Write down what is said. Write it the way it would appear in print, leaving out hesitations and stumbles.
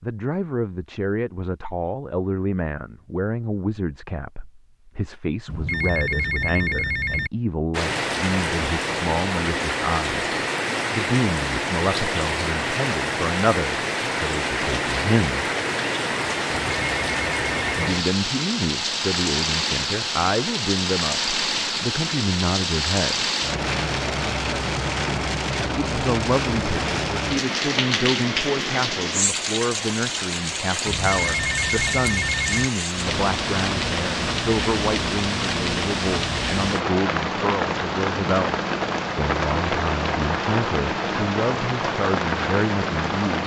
The driver of the chariot was a tall, elderly man, wearing a wizard's cap. His face was red as with anger, and evil light gleamed in his small, malicious eyes. The doom which Malefico had intended for another had overtaken him. "Bring them to me," said the old enchanter. "I will bring them up." The countryman nodded his head. It was a lovely picture to see the children building toy castles on the floor of the nursery in Castle Tower, the sun streaming in the black ground hair, the silver-white wings of the little bull, and on the golden curls of Rosabella. For a long time, the enchanter, who loved his charges very much indeed,